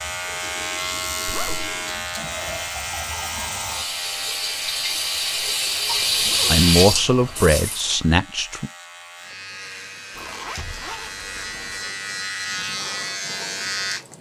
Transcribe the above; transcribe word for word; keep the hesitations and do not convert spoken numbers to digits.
A morsel of bread snatched from